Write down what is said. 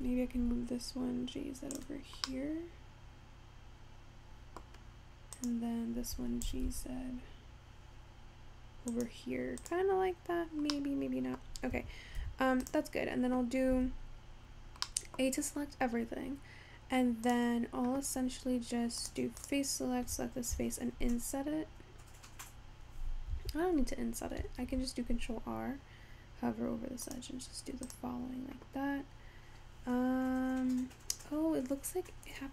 Maybe I can move this one, GZ over here. And then this one, GZ over here. Kind of like that. Maybe, maybe not. Okay, that's good. And then I'll do A to select everything. And then I'll essentially just do face select this face, and inset it. I don't need to inset it. I can just do Control R, hover over this edge, and just do the following like that. Oh, it looks like